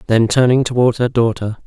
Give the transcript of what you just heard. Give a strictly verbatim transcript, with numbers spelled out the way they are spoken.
Then turning toward her daughter,